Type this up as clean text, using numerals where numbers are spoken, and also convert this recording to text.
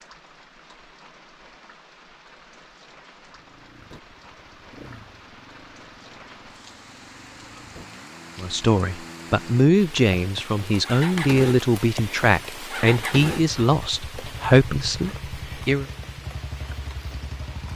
Story, but move James from his own dear little beaten track, and he is lost, hopelessly,